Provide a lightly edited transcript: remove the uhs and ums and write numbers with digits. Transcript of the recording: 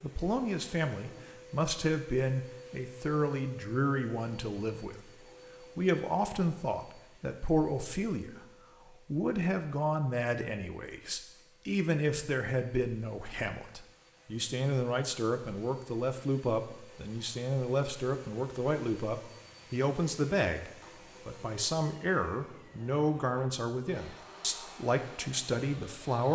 The Polonius family must have been a thoroughly dreary one to live with. We have often thought that poor Ophelia would have gone mad anyways, even if there had been no Hamlet. You stand in the right stirrup and work the left loop up, then you stand in the left stirrup and work the right loop up. He opens the bag, but by some error no garments are within. Like to study the flower